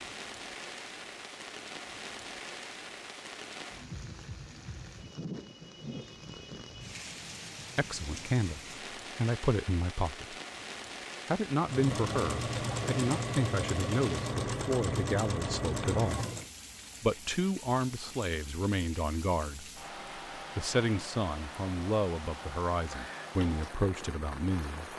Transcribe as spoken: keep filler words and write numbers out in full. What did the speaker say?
Excellent candle, and I put it in my pocket. Had it not been for her, I do not think I should have noticed that the floor of the gallery sloped at all. But two armed slaves remained on guard. The setting sun hung low above the horizon when we approached it about noon.